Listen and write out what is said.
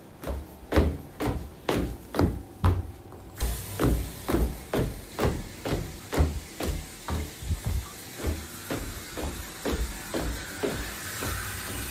(no speech)